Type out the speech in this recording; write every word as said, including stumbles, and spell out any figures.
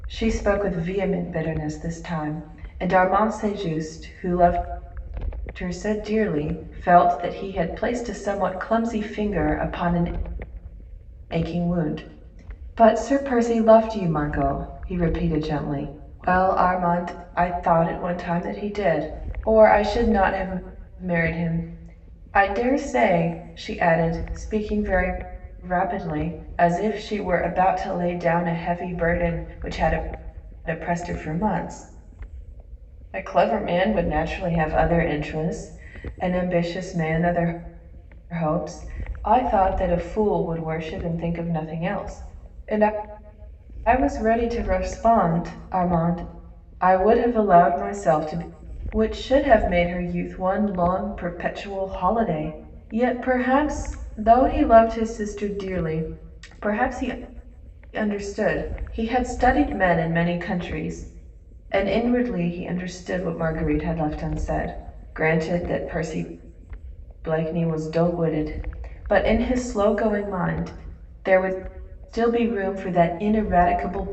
She spoke with vehement bitterness this time, and Armand St-Just, who loved her so dearly, felt that he had placed a somewhat clumsy finger upon an aching wound. "But Sir Percy loved you, Margot," he repeated gently. "Well, Armand, I thought at one time that he did, or I should not have married him. I dare say," she added, speaking very rapidly, as if she were about to lay down a heavy burden which had oppressed her for months, "a clever man would naturally have other interests, an ambitious man other hopes. I thought that a fool would worship and think of nothing else. And I, I was ready to respond, Armand. I would have allowed myself to be, which should have made her youth one long perpetual holiday. Yet perhaps, though he loved his sister dearly, perhaps he understood. He had studied men in many countries, and inwardly he understood what Marguerite had left unsaid. Granted that Percy Blakeney was dull-witted, but in his slow-going mind there would still be room for that ineradicable